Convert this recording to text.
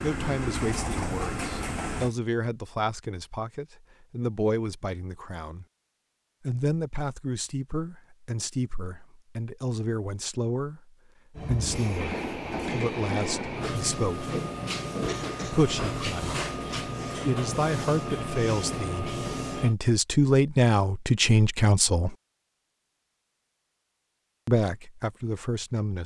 No time was wasted in words. Elzevir had the flask in his pocket, and the boy was biting the crown. And then the path grew steeper and steeper, and Elzevir went slower and slower, till at last he spoke. "Hush," he cried. "It is thy heart that fails thee, and 'tis too late now to change counsel." Back after the first numbness